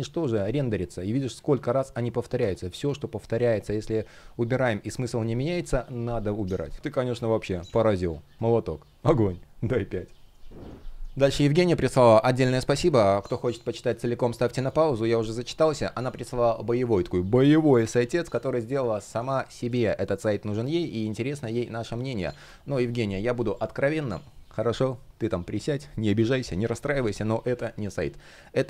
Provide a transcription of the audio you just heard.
тоже рендерится, и видишь, сколько раз они повторяются. Все, что повторяется, если убираем и смысл не меняется, надо убирать. Ты, конечно, вообще поразил. Молоток. Огонь. Дай 5. Дальше Евгения прислала отдельное спасибо. Кто хочет почитать целиком, ставьте на паузу. Я уже зачитался. Она прислала боевой сайтец, который сделала сама себе. Этот сайт нужен ей, и интересно ей наше мнение. Но, Евгения, я буду откровенным. Хорошо, ты там присядь, не обижайся, не расстраивайся, но это не сайт. Это